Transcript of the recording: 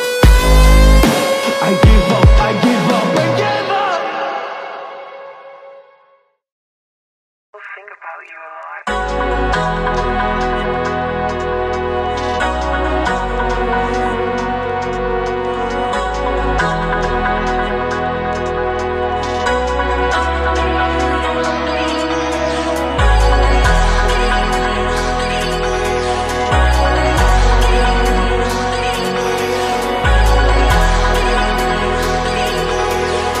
(no speech)